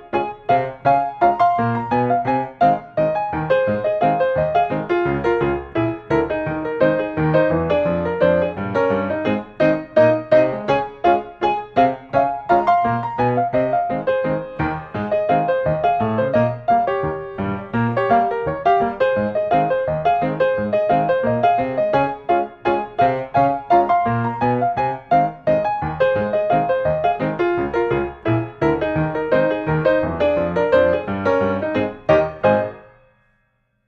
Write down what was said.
(no speech)